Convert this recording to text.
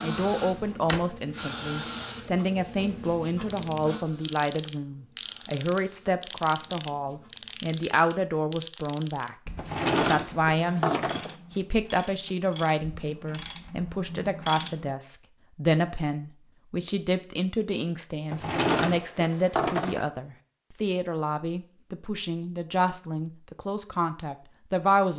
A door opened almost instantly, sending a faint glow into the hall from the lighted room. A hurried step crossed the hall, and the outer door was thrown back. "That's why I'm here." He picked up a sheet of writing paper and pushed it across the desk, then a pen, which he dipped into the inkstand and extended to the other. Theater lobby, the pushing, the jostling, the close contact, the rousing